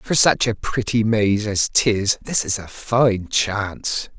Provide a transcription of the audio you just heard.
For such a pretty maze as 'tis, this is a fine chance.